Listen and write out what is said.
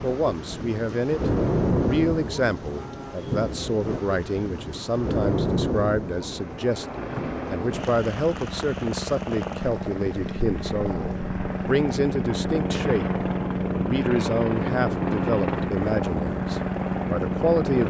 For once we have in it a real example of that sort of writing which is sometimes described as suggestive, and which, by the help of certain subtly calculated hints only, brings into distinct shape the reader's own half-developed imaginings. By the quality of